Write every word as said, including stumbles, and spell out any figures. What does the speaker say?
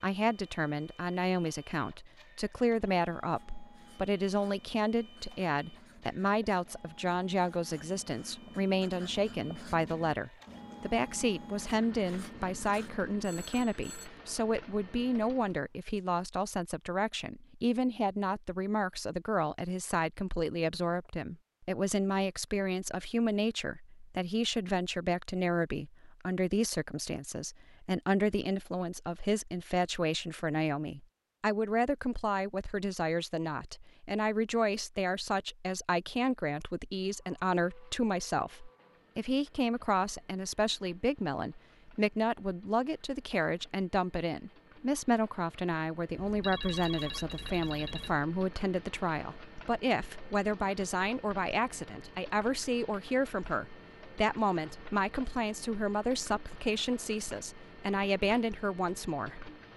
I had determined, on Naomi's account, to clear the matter up, but it is only candid to add that my doubts of John Giago's existence remained unshaken by the letter. The back seat was hemmed in by side curtains and the canopy, so it would be no wonder if he lost all sense of direction, even had not the remarks of the girl at his side completely absorbed him. It was in my experience of human nature that he should venture back to Narrabee under these circumstances, and under the influence of his infatuation for Naomi. I would rather comply with her desires than not, and I rejoice they are such as I can grant with ease and honor to myself. If he came across an especially big melon, McNutt would lug it to the carriage and dump it in. Miss Meadowcroft and I were the only representatives of the family at the farm who attended the trial. But if, whether by design or by accident, I ever see or hear from her, that moment my compliance to her mother's supplication ceases, and I abandon her once more.